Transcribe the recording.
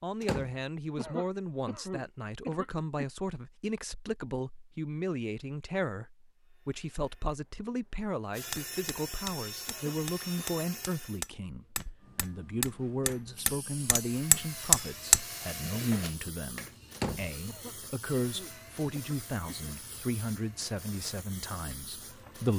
On the other hand, he was more than once that night overcome by a sort of inexplicable, humiliating terror, which he felt positively paralyzed his physical powers. They were looking for an earthly king, and the beautiful words spoken by the ancient prophets had no meaning to them. A occurs 42,377 times. The